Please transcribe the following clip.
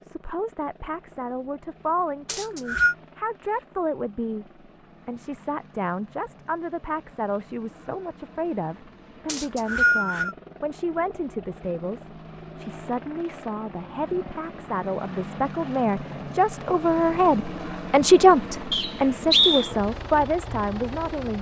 Suppose that pack saddle were to fall and kill me, how dreadful it would be!" And she sat down just under the pack saddle she was so much afraid of, and began to cry. When she went into the stables, she suddenly saw the heavy pack saddle of the speckled mare just over her head, and she jumped, and said to herself, by this time was not only